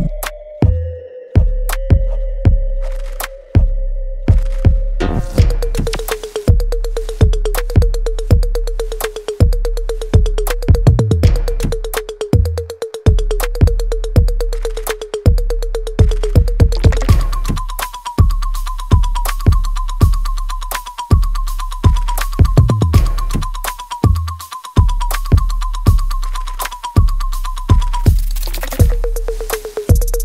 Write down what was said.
(no speech)